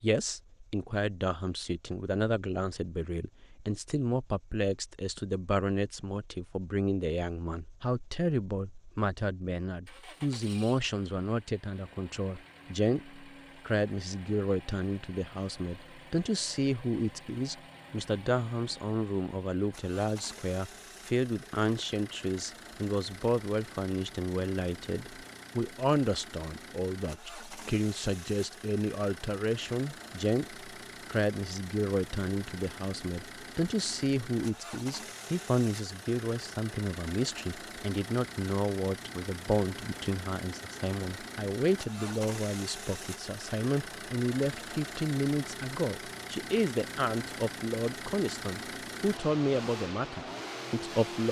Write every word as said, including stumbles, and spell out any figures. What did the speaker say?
"Yes?" inquired Durham, sitting with another glance at Beryl, and still more perplexed as to the baronet's motive for bringing the young man. "How terrible," muttered Bernard, whose emotions were not yet under control. "Jane," cried Missus Gilroy, turning to the housemaid, "don't you see who it is?" Mister Durham's own room overlooked a large square filled with ancient trees and was both well furnished and well lighted. "We understand all that. Can you suggest any alteration?" "Jane," cried Missus Gilroy, turning to the housemaid, "don't you see who it is?" He found Missus Gilroy something of a mystery and did not know what was the bond between her and Sir Simon. "I waited below while you spoke with Sir Simon, and we left fifteen minutes ago. She is the aunt of Lord Coniston, who told me about the matter." "Aunt of Lord